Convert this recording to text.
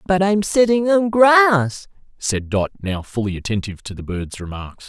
"But I'm sitting on grass," said Dot, now fully attentive to the bird's remarks.